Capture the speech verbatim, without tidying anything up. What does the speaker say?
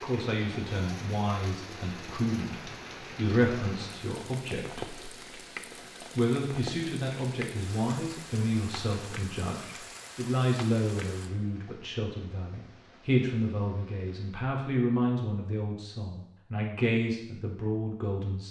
Of course, I use the term wise and prudent with reference to your object. Whether the pursuit of that object is wise, only yourself can judge. It lies low in a rude but sheltered valley, hid from the vulgar gaze, and powerfully reminds one of the old song, and I gaze at the broad golden